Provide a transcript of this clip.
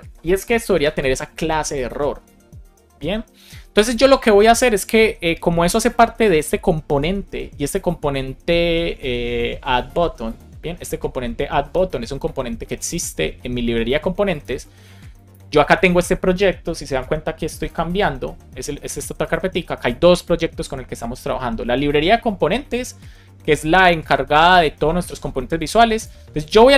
Y es que esto debería tener esa clase de error. Bien. Entonces yo lo que voy a hacer es que como eso hace parte de este componente y este componente add button, bien, este componente add button es un componente que existe en mi librería de componentes. Yo acá tengo este proyecto, si se dan cuenta que estoy cambiando, es esta otra carpetica, acá hay dos proyectos con el que estamos trabajando. La librería de componentes, que es la encargada de todos nuestros componentes visuales. Entonces yo voy